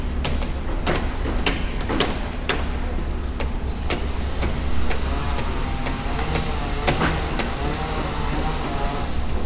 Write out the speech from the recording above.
(no speech)